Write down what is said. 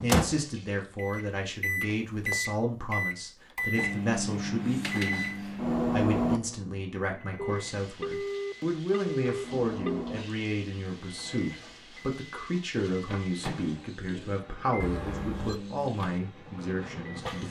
They insisted, therefore, that I should engage with a solemn promise that if the vessel should be freed, I would instantly direct my course southward. I would willingly afford you every aid in your pursuit, but the creature of whom you speak appears to have power which would put all my exertions to